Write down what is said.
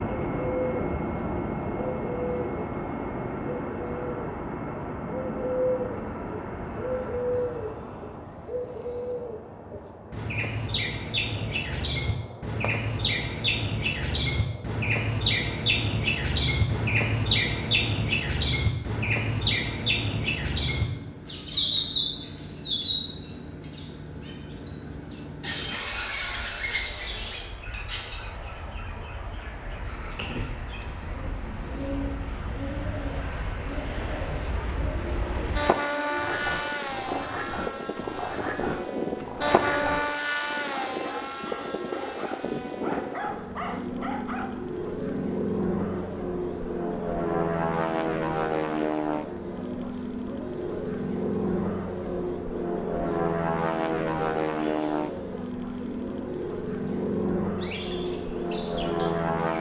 (no speech)